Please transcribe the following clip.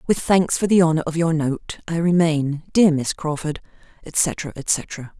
With thanks for the honour of your note, I remain, dear Miss Crawford, etc., etc.